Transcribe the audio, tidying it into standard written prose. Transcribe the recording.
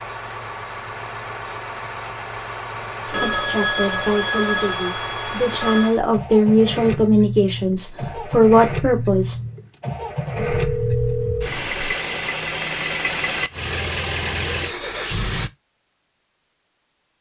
Obstructed by polygamy, the channel of their mutual communications. For what purpose?